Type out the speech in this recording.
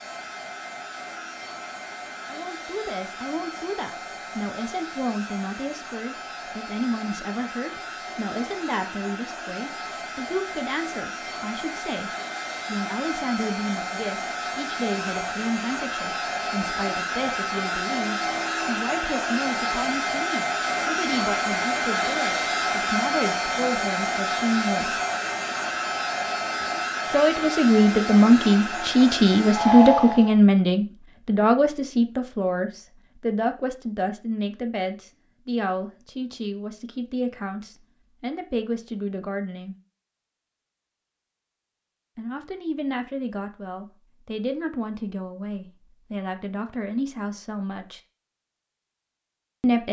I won't do this. I won't do that. Now isn't won't the naughtiest word that anyone has ever heard? Now isn't that the rudest phrase? The group could answer, I should say. Young Alexander B. McGiff each day had a clean handkerchief. In spite of this, if you'll believe, he wiped his nose upon his sleeve. Nobody but McGiff could do it. It mattered for him that she knew it. So it was agreed that the monkey, Chi-Chi, was to do the cooking and mending. The dog was to sweep the floors. The duck was to dust and make the beds. The owl, Choo-Choo, was to keep the accounts. And the pig was to do the gardening. And often, even after they got well, they did not want to go away. They liked the doctor and his house so much.